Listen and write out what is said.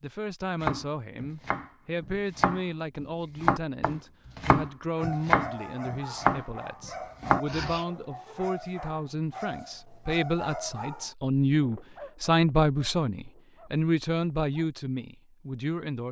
The first time I saw him, he appeared to me like an old lieutenant who had grown motley under his epaulets, with a bond of 40,000 francs, payable at sight on you, signed by Busoni, and returned by you to me, with your endorsement.